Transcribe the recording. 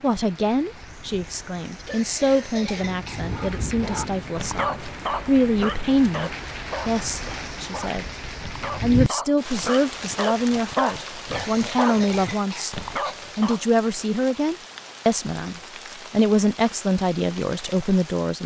"What, again?" she exclaimed, in so plaintive an accent that it seemed to stifle a sob. "Really, you pain me." "Yes," she said. "And you have still preserved this love in your heart. One can only love once. And did you ever see her again?" "Yes, madame. And it was an excellent idea of yours to open the doors